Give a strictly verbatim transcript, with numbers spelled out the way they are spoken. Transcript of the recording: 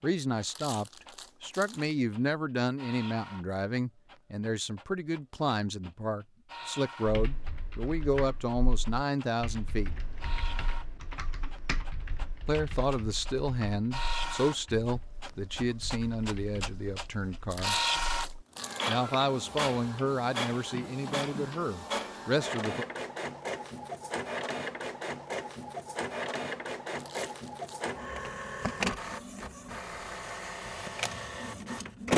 Reason I stopped, struck me you've never done any mountain driving, and there's some pretty good climbs in the park. Slick road, but we go up to almost nine thousand feet. Claire thought of the still hand, so still that she had seen under the edge of the upturned car. Now if I was following her, I'd never see anybody but her. Rest of the